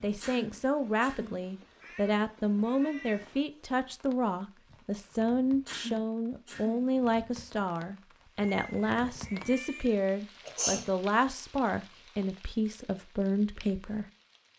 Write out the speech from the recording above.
they sank so rapidly that at the moment their feet touched the rock the sun shone only like a star, and at last disappeared like the last spark in a piece of burned paper.